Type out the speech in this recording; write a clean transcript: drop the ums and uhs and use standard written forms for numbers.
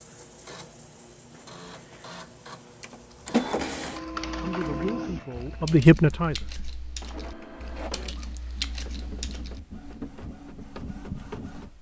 under the rule control of the hypnotizer.